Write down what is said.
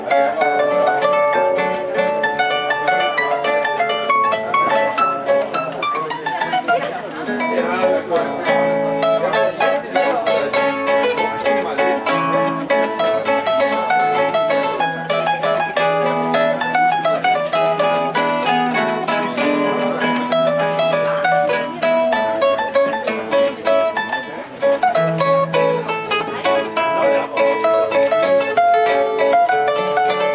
(no speech)